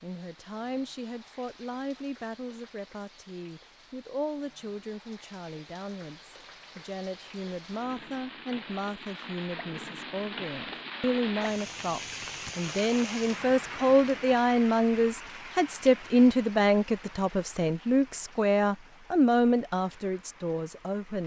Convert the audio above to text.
In her time she had fought lively battles of repartee with all the children from Charlie downwards. Janet humoured Martha, and Martha humoured Mrs Orgreave. Nearly 9 o'clock. And then, having first called at the ironmonger's, had stepped into the bank at the top of Saint Luke's Square a moment after its doors opened.